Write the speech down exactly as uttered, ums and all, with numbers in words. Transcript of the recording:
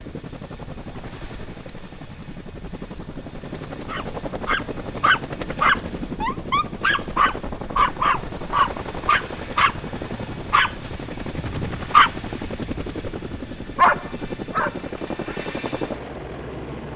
(no speech)